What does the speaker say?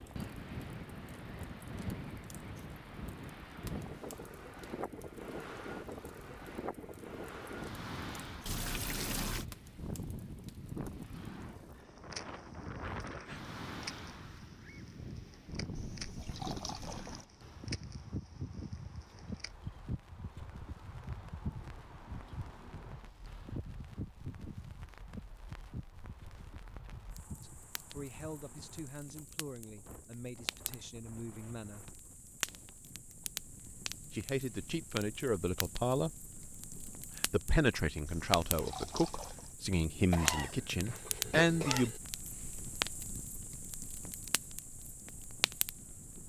For he held up his 2 hands imploringly and made his petition in a moving manner. She hated the cheap furniture of the little parlour, the penetrating contralto of the cook, singing hymns in the kitchen, and the